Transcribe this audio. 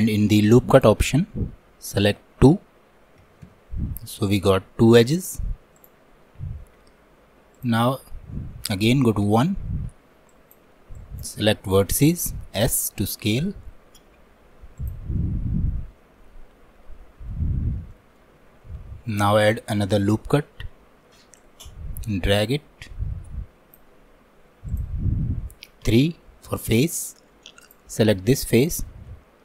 and in the loop cut option select 2. So we got 2 edges. Now again go to 1, select vertices, S to scale, now add another loop cut, drag it, 3 for face, select this face,